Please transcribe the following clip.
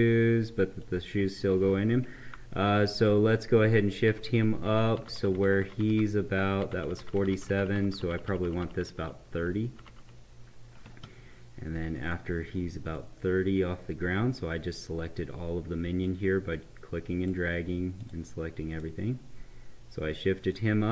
but she's still going him. So let's go ahead and shift him up. So where he's about, that was 47, so I probably want this about 30. And then after he's about 30 off the ground, so I just selected all of the minion here by clicking and dragging and selecting everything. So I shifted him up.